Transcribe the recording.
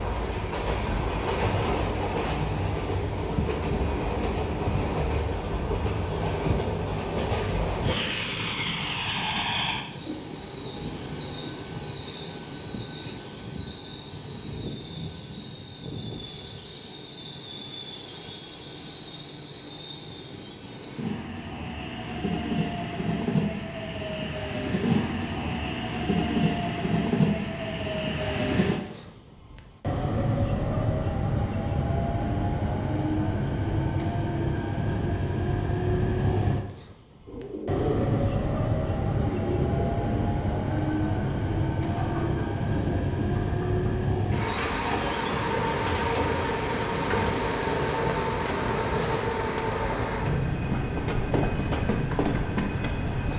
(no speech)